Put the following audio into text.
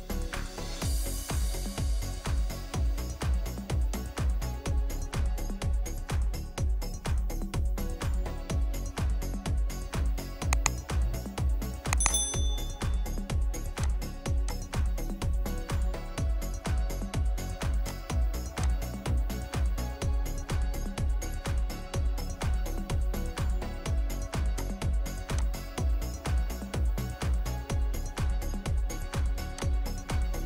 (no speech)